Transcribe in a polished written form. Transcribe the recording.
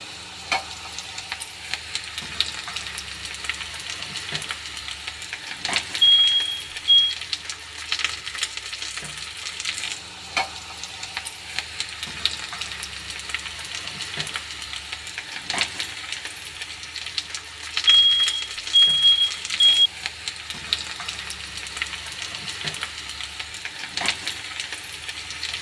(no speech)